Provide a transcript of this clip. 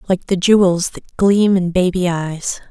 like the jewels that gleam in baby eyes.